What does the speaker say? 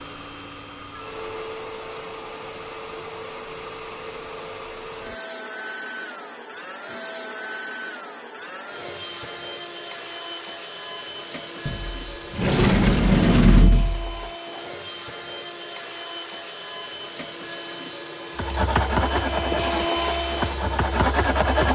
(no speech)